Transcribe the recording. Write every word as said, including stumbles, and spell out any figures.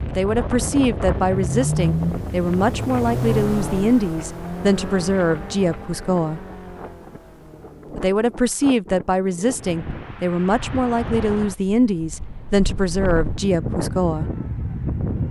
they would have perceived that by resisting, they were much more likely to lose the Indies than to preserve Guipúzcoa. They would have perceived that by resisting, they were much more likely to lose the Indies than to preserve Guipúzcoa.